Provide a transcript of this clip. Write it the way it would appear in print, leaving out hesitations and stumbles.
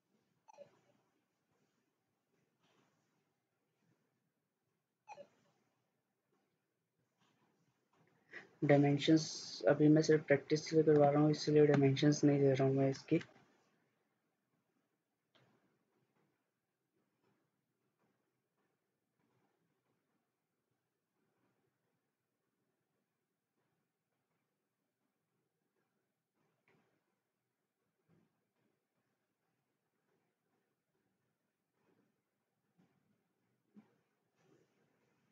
Dimensions अभी मैं सिर्फ प्रैक्टिस के लिए करवा रहा हूँ, इसलिए डायमेंशंस नहीं दे रहा हूँ मैं इसकी।